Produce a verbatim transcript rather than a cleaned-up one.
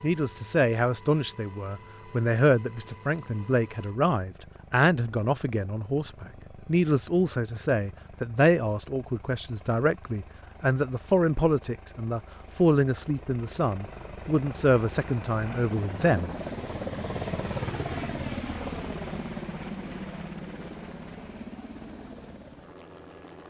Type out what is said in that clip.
Needless to say how astonished they were when they heard that Mister Franklin Blake had arrived, and had gone off again on horseback. Needless also to say that they asked awkward questions directly, and that the foreign politics and the falling asleep in the sun wouldn't serve a second time over with them.